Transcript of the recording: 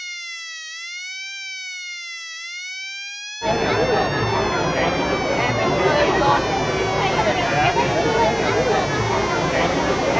(no speech)